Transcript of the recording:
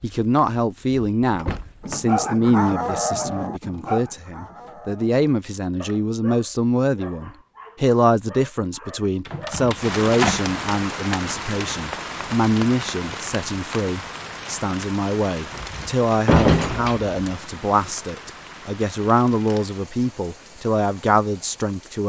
He could not help feeling now, since the meaning of this system had become clear to him, that the aim of his energy was a most unworthy one. Here lies the difference between self-liberation and emancipation. Manumission, setting free, stands in my way. Till I have powder enough to blast it, I get around the laws of a people till I have gathered strength to